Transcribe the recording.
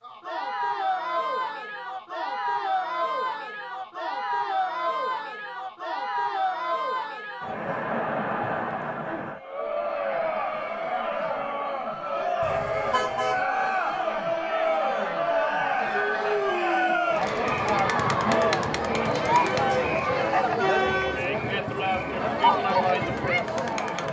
Get the